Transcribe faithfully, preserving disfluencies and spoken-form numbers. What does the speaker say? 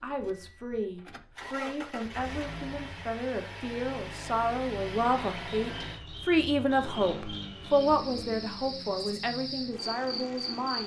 I was free, free from every human fetter of fear or sorrow or love or hate, free even of hope. For what was there to hope for when everything desirable was mine?